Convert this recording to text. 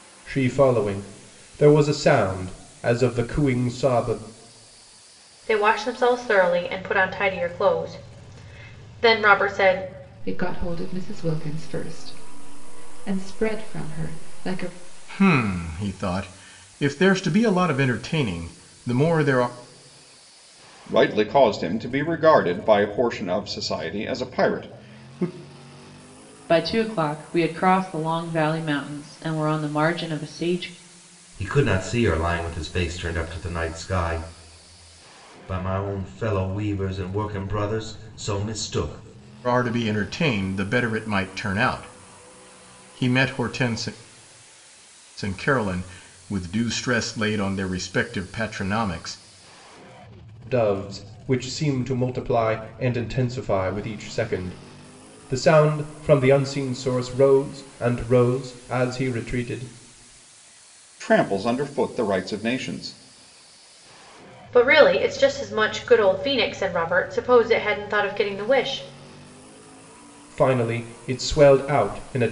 She following, there was a sound as of the cooing sob. They washed themselves thoroughly and put on tidier clothes. Then Robert said, "It got hold of Mrs. Wilkins first, and spread from her like a..." He thought. If there's to be a lot of entertaining, the more there are... rightly caused him to be regarded by a portion of society as a pirate, who... By 2 o'clock we had crossed the Long Valley Mountains and were on the margin of a sage... He could not see her lying with his face turned up to the night sky. By my own fellow weavers and working brothers, so mistook. Are to be entertained, the better it might turn out. He met Hortense and Caroline, with due stress laid on their respective patronymics. Doves, which seemed to multiply and intensify with each second. The sound from the unseen source rose and rose as he retreated. Tramples underfoot the rights of nations. But really, it's just as much good old Phoenix, said Robert. Suppose it hadn't thought of getting the wish. Finally, it swelled out in a